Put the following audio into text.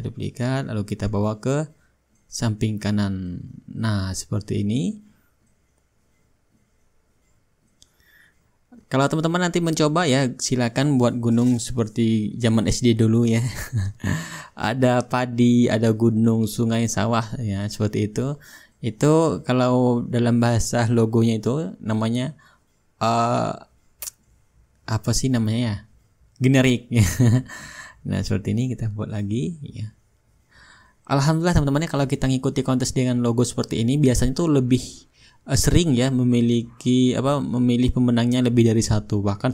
duplikat, lalu kita bawa ke samping kanan. Nah, seperti ini. Kalau teman-teman nanti mencoba ya, silakan buat gunung seperti zaman SD dulu ya. Ada padi, ada gunung, sungai, sawah ya, seperti itu. Itu kalau dalam bahasa logonya itu namanya apa sih namanya ya? Generik ya. Nah, seperti ini kita buat lagi ya. Alhamdulillah teman-teman, kalau kita ngikuti kontes dengan logo seperti ini biasanya tuh lebih sering ya memilih pemenangnya lebih dari satu, bahkan